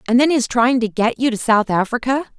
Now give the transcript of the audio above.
and then he's trying to get you to South Africa?